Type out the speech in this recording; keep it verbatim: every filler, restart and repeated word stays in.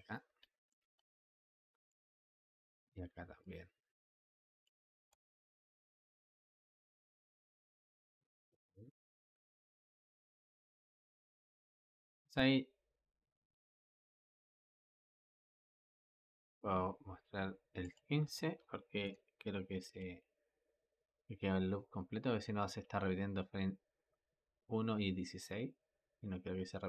acá. Y acá también. Ahí puedo mostrar el quince porque quiero que se que quede el loop completo, porque si no se está repitiendo frame uno y dieciséis y no quiero que se repita.